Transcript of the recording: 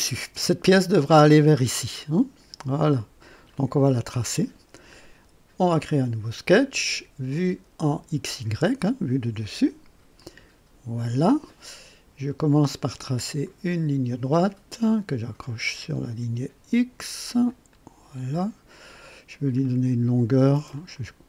Cette pièce devra aller vers ici. Hein? Voilà. Donc on va la tracer. On va créer un nouveau sketch, vue en XY, hein, vue de dessus. Voilà. Je commence par tracer une ligne droite que j'accroche sur la ligne X. Voilà. Je vais lui donner une longueur. Je